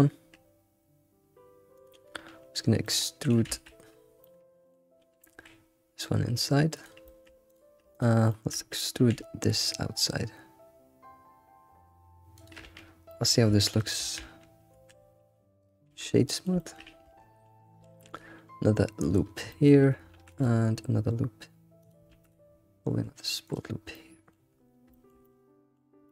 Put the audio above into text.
Just gonna extrude this one inside. Let's extrude this outside. Let's see how this looks. Shade smooth. Another loop here, and another loop. Oh, another spot loop here.